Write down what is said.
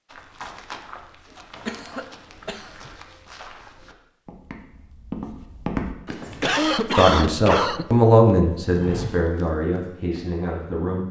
God himself. Come along then, said Miss Berengaria, hastening out of the room.